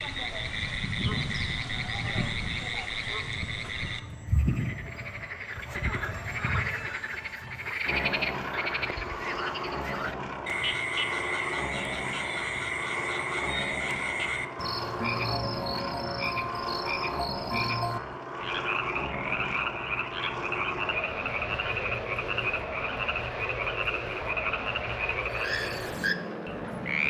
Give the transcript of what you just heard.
(no speech)